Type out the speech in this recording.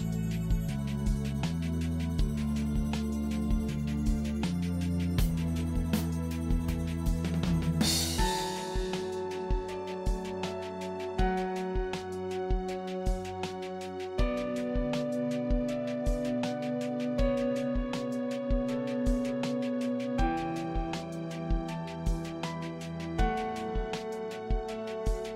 (no speech)